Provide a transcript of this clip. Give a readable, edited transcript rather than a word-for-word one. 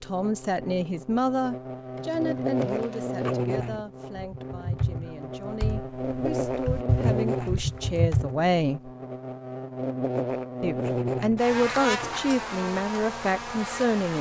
Tom sat near his mother. Janet and Hilda sat together, flanked by Jimmy and Johnny, who stood having pushed chairs away. And they were both cheerfully matter-of-fact concerning it.